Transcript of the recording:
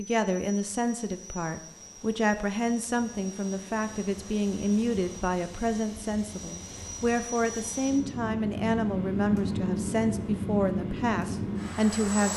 together in the sensitive part, which apprehends something from the fact of its being immuted by a present sensible. Wherefore at the same time an animal remembers to have sensed before in the past, and to have